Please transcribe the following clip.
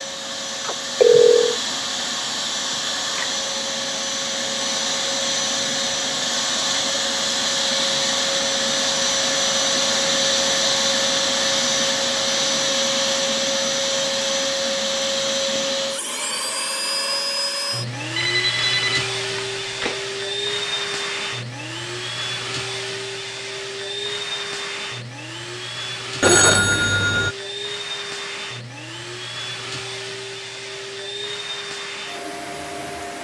(no speech)